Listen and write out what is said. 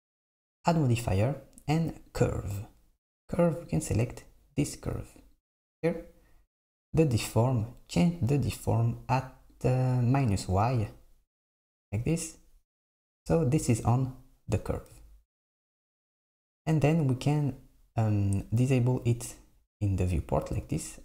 add modifier, and curve. Curve, we can select this curve. Here, the deform, change the deform at -y, like this. So this is on the curve. And then we can disable it in the viewport like this.